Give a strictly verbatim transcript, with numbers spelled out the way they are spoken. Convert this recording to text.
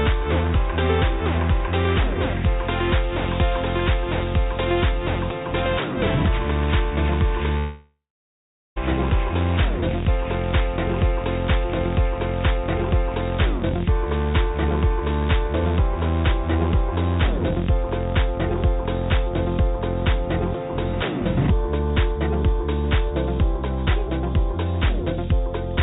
(no speech)